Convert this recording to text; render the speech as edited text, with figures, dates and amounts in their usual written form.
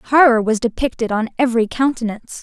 Horror was depicted on every countenance.